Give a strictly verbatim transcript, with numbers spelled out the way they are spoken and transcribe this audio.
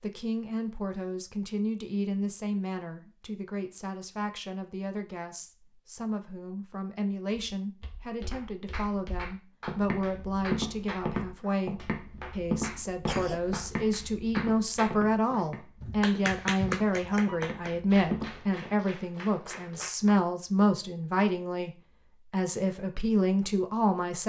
The king and Porthos continued to eat in the same manner, to the great satisfaction of the other guests, some of whom, from emulation, had attempted to follow them, but were obliged to give up halfway. "Case," said Porthos, "is to eat no supper at all, and yet I am very hungry, I admit, and everything looks and smells most invitingly, as if appealing to all my